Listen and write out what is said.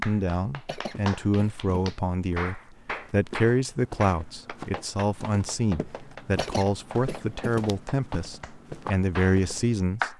and down, and to and fro upon the earth, that carries the clouds, itself unseen, that calls forth the terrible tempest, and the various seasons,